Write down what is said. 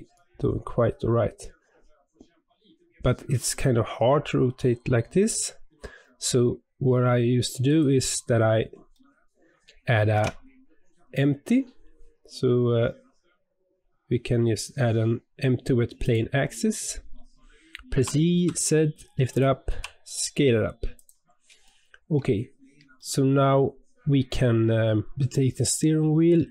doing quite alright. But it's kind of hard to rotate like this. So what I used to do is that I add a empty. So we can just add an empty with plane axis. Press Z, Z, lift it up, scale it up. Okay, so now we can rotate the steering wheel